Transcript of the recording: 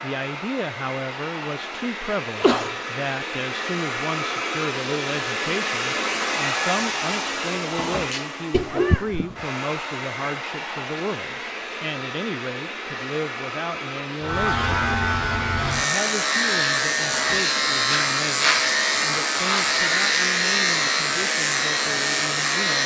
The idea, however, was too prevalent that as soon as one secured a little education, in some unexplainable way he would be free from most of the hardships of the world, and at any rate could live without manual labor. I have a feeling that mistakes were being made, and that things could not remain in the conditions that they were in then.